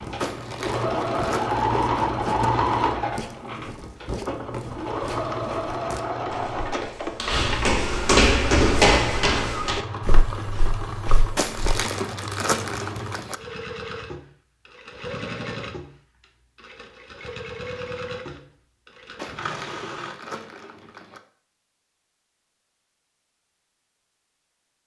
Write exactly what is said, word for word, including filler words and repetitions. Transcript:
(no speech)